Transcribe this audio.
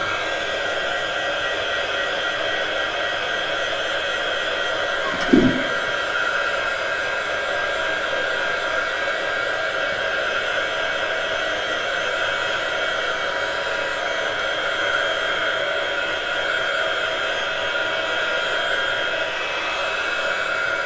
(no speech)